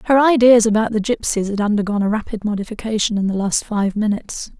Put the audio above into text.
Her ideas about the gypsies had undergone a rapid modification in the last 5 minutes.